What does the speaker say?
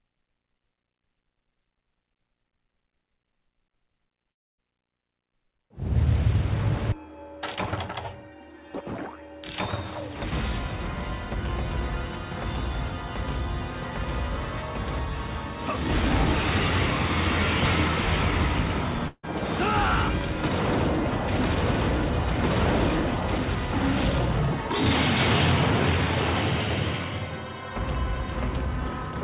(no speech)